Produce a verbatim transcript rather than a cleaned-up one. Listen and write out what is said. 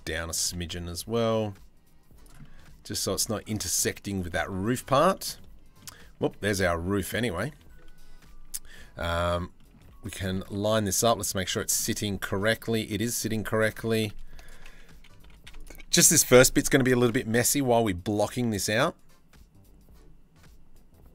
down a smidgen as well, just so it's not intersecting with that roof part. Whoop, there's our roof anyway. Um, we can line this up. Let's make sure it's sitting correctly. It is sitting correctly. Just this first bit's going to be a little bit messy while we're blocking this out.